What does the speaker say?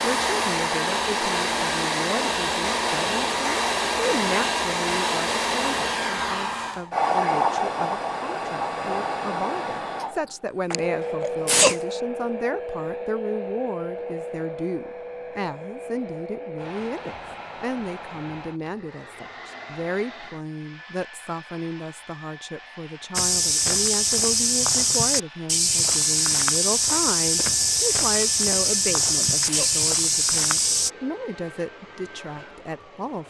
Your children will get it because the reward of your deep reverence will naturally regard the transaction as the nature of a contract or a bargain, such that when they have fulfilled the conditions on their part, the reward is their due, as indeed it really is, and they come and demand it as such. Very plain that softening thus the hardship for the child of any act of obedience required of him by giving him a little time requires no abatement of the authority of the parent, nor does it detract at all